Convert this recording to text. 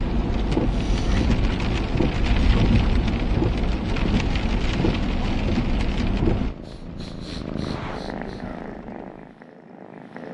(no speech)